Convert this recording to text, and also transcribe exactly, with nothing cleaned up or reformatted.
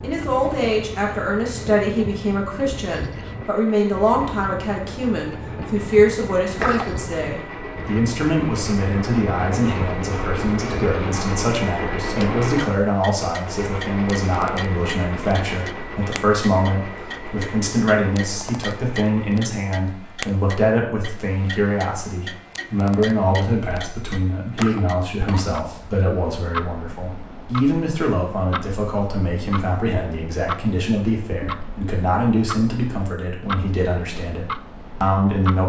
In his old age, after earnest study, he became a Christian, but remained a long time a catechumen through fears of what his friends would say. The instrument was submitted to the eyes and hands of persons experienced in such matters, and it was declared on all sides that the thing was not of English manufacture. At the first moment, with instant readiness, he took the thing in his hand and looked at it with feigned curiosity. Remembering all that had passed between them, he acknowledged to himself that it was very wonderful. Even Mister Lowe found it difficult to make him comprehend the exact condition of the affair, and could not induce him to be comforted when he did understand it. Found in the